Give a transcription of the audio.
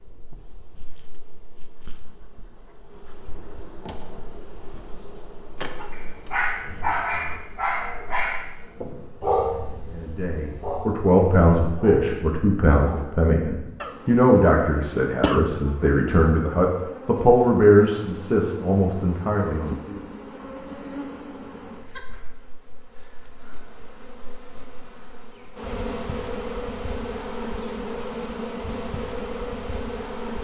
In a day, or 12 pounds of fish, or 2 pounds of pemmican. "You know, Doctor," said Hatteras, as they returned to the hut, "the polar bears subsist almost entirely on food."